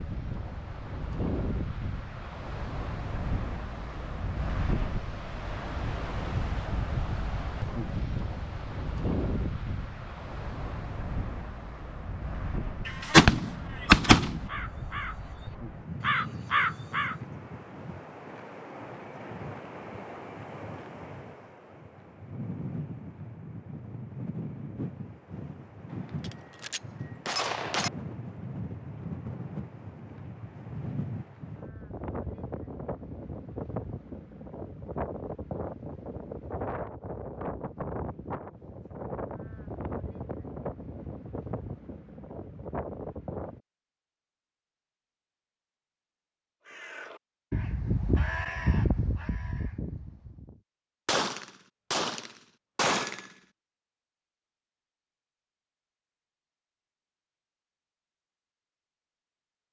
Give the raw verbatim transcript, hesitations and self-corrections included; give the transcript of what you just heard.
(no speech)